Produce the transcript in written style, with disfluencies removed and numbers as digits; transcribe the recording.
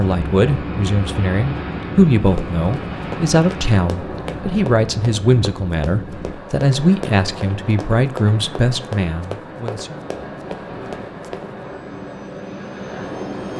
Lightwood, resumes Venarian, whom you both know, is out of town, but he writes in his whimsical manner that as we ask him to be bridegroom's best man when